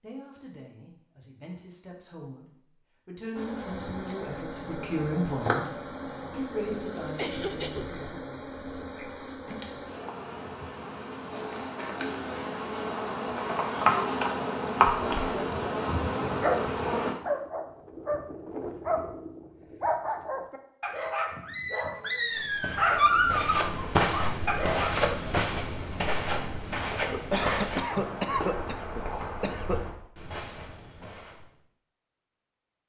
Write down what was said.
Day after day, as he bent his steps homeward, returning in consummate effort to procure employment, Kit raised his eyes to the window.